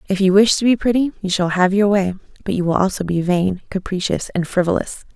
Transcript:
If you wish to be pretty, you shall have your way, but you will also be vain, capricious, and frivolous.